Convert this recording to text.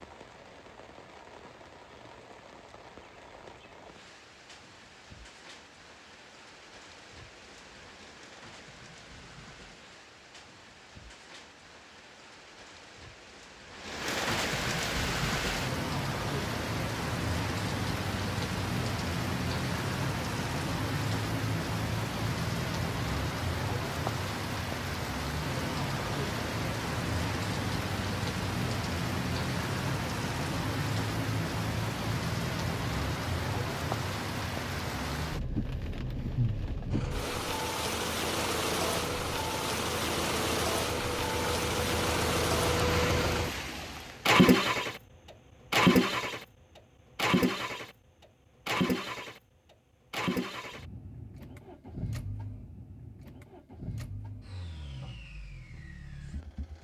(no speech)